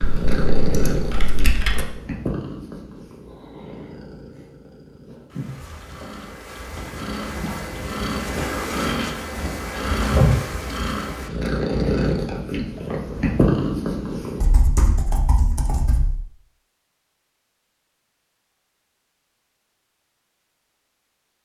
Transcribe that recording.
(no speech)